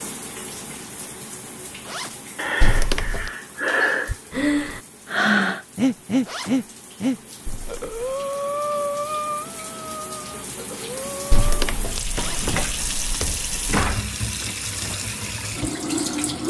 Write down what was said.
(no speech)